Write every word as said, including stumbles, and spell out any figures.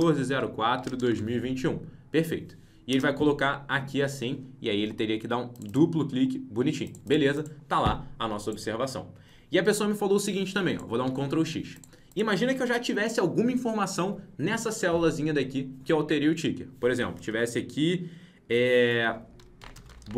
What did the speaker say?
quatorze zero quatro de dois mil e vinte e um. Perfeito. E ele vai colocar aqui assim, e aí ele teria que dar um duplo clique bonitinho. Beleza? Tá lá a nossa observação. E a pessoa me falou o seguinte também, ó, vou dar um control X. Imagina que eu já tivesse alguma informação nessa célulazinha daqui que eu alterei o ticker. Por exemplo, tivesse aqui é,